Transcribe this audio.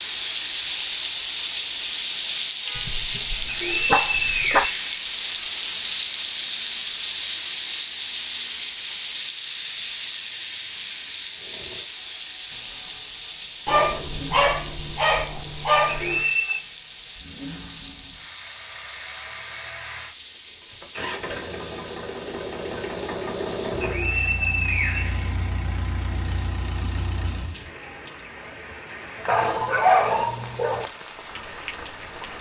(no speech)